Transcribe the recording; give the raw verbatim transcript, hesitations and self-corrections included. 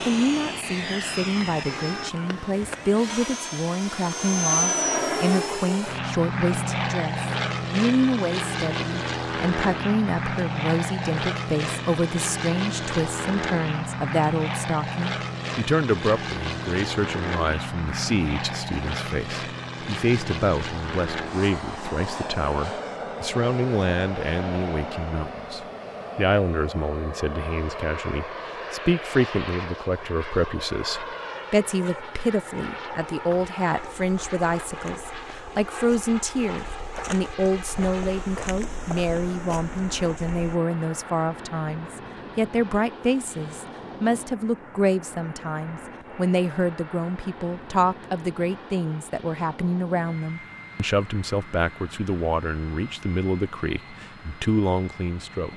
Can you not see her sitting by the great chimney place filled with its roaring, crackling logs, in her quaint, short-waisted dress, knitting away steadily and puckering up her rosy, dimpled face over the strange twists and turns of that old stocking? He turned abruptly, his gray searching eyes from the sea to Stephen's face. He faced about and blessed gravely thrice the tower, the surrounding land, and the awaking mountains. The islanders, Mulligan said to Haines casually, speak frequently of the collector of prepuces. Betsy looked pitifully at the old hat fringed with icicles, like frozen tears, and the old snow-laden coat. Merry, romping children they were in those far-off times, yet their bright faces must have looked grave sometimes when they heard the grown people talk of the great things that were happening around them. He shoved himself backwards through the water and reached the middle of the creek in two long, clean strokes.